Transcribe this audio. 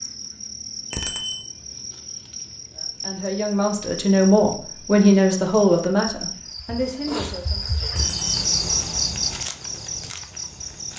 and her young master to know more, when he knows the whole of the matter, and this hinders her from...